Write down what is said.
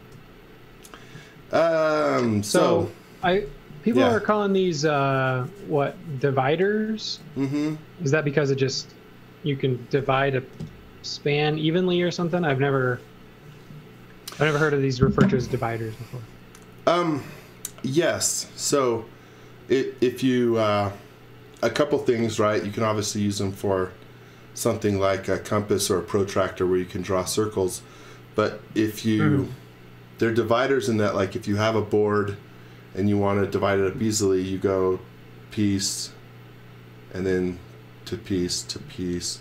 People are calling these dividers. Mm-hmm. Is that because it just you can divide a span evenly or something? I've never heard of these referred to as dividers before. Yes. So if you a couple things, right? You can obviously use them for something like a compass or a protractor where you can draw circles. But if you they're dividers in that, like, if you have a board and you want to divide it up easily, you go piece and then to piece